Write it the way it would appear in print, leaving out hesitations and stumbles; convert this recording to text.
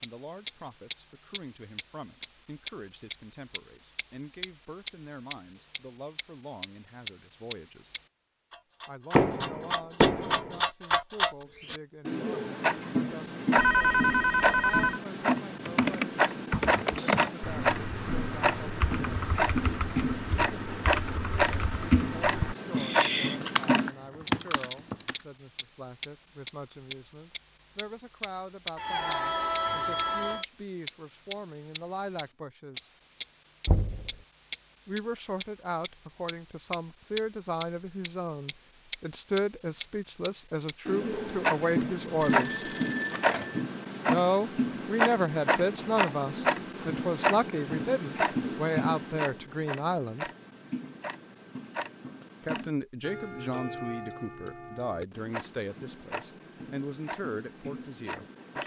and the large profits accruing to him from it encouraged his contemporaries, and gave birth in their minds to the love for long and hazardous voyages. I long to go on, but it does not seem frugal to dig any farther. Said Mrs. Blackett, with much amusement. There was a crowd about the house, as if huge bees were swarming in the lilac bushes. We were sorted out according to some clear design of his own, and stood as speechless as a troop to await his orders. No, we never had fits, none of us. It was lucky we didn't, way out there to Green Island. Captain Jacob Johnshuy de Cooper died during a stay at this place, and was interred at Port Desire,